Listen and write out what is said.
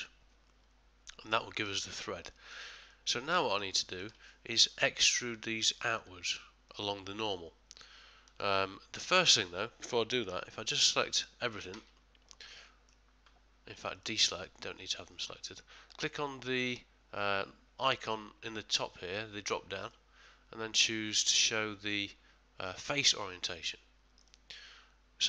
and that will give us the thread. So now what I need to do is extrude these outwards along the normal. The first thing though, before I do that, if I just select everything, in fact deselect, don't need to have them selected, click on the icon in the top here, the drop down, and then choose to show the face orientation.